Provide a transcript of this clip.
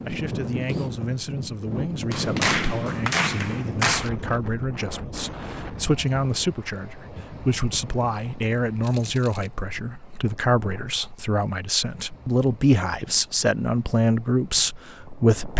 I shifted the angles of incidence of the wings, reset my propeller angles, and made the necessary carburetor adjustments, switching on the supercharger, which would supply air at normal zero height pressure to the carburetors throughout my descent. Little beehives sat in unplanned groups with